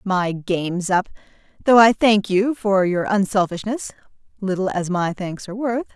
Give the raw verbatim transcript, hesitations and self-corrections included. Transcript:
My game's up, though I thank you for your unselfishness, little as my thanks are worth.